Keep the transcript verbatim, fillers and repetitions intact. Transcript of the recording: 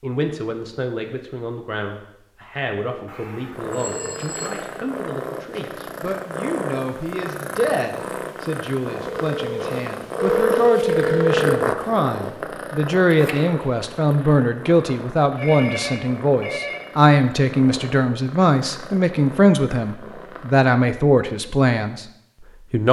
In winter, when the snow lay glittering on the ground, a hare would often come leaping along and jump right over the little trees. But you know he is dead, said Julius, clenching his hand. With regard to the commission of the crime, the jury at the inquest found Bernard guilty without one dissenting voice. I am taking Mister Durham's advice and making friends with him, that I may thwart his plans.